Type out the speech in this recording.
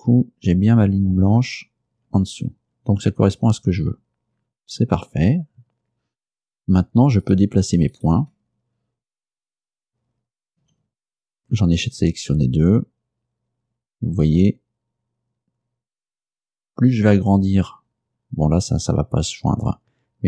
coup, j'ai bien ma ligne blanche en dessous. Donc ça correspond à ce que je veux. C'est parfait. Maintenant, je peux déplacer mes points. J'en ai sélectionné 2. Vous voyez, plus je vais agrandir, bon là ça va pas se joindre,